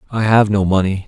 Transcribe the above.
I have no money.